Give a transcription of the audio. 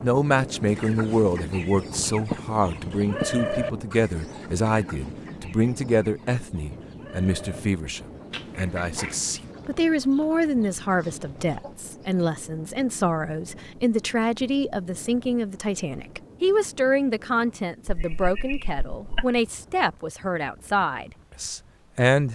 No matchmaker in the world ever worked so hard to bring two people together as I did to bring together Ethne and Mr. Feversham, and I succeeded. But there is more than this harvest of deaths and lessons and sorrows in the tragedy of the sinking of the Titanic. He was stirring the contents of the broken kettle when a step was heard outside. And